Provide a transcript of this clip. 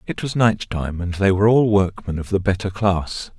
It was night time, and they were all workmen of the better class.